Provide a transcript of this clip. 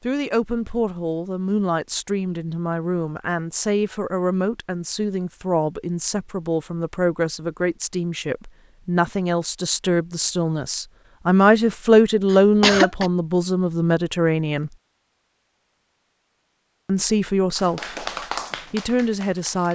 Through the open porthole the moonlight streamed into my room, and, save for a remote and soothing throb, inseparable from the progress of a great steamship, nothing else disturbed the stillness. I might have floated lonely upon the bosom of the Mediterranean. And see for yourself." He turned his head aside